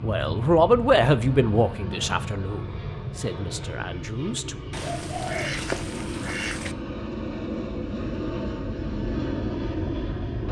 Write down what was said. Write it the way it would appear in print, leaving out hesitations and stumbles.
"Well, Robin, where have you been walking this afternoon?" said Mr. Andrews to me.